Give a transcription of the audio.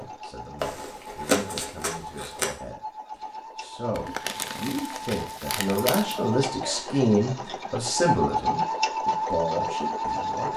said the monk, the wind coming into his forehead. So, you think that in a rationalistic scheme of symbolism, the ball should be what?